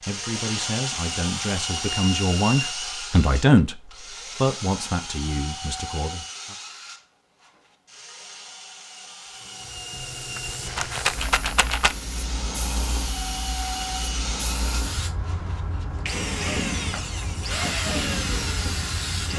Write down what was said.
Everybody says I don't dress as becomes your wife, and I don't. But what's that to you, Mr. Caudle?